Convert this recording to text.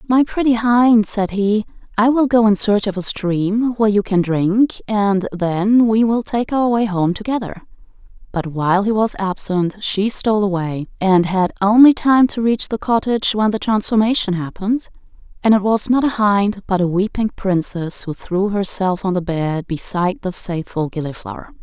"My pretty hind," said he, "I will go in search of a stream where you can drink, and then we will take our way home together." But while he was absent, she stole away, and had only time to reach the cottage when the transformation happened. And it was not a hind, but a weeping princess who threw herself on the bed beside the faithful Gilliflower.